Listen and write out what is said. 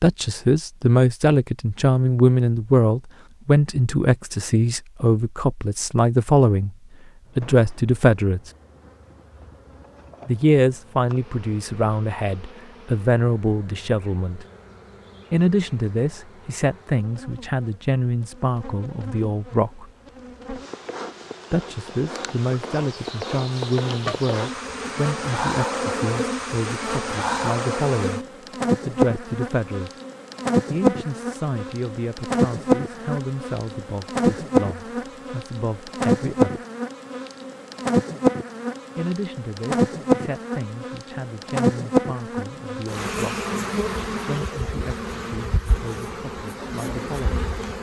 Duchesses, the most delicate and charming women in the world, went into ecstasies over couplets like the following, addressed to the Federates. The years finally produce around a head a venerable dishevelment. In addition to this, he said things which had the genuine sparkle of the old rock. Duchesses, the most delicate and charming women in the world, went into ecstasies over couplets like the following, addressed to the Federates. The ancient society of the upper classes held themselves above this love, as above every other. In addition to this, he said things which had the genuine sparkle of the old rock, went into ecstasy over couplets like the following.